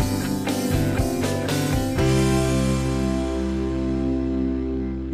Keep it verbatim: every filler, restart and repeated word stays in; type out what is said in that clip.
(no speech)